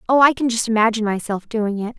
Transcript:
Oh, I can just imagine myself doing it.